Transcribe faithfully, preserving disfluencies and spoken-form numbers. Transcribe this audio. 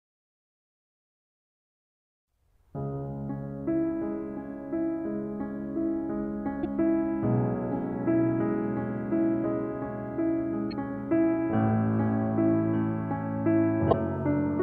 (no speech)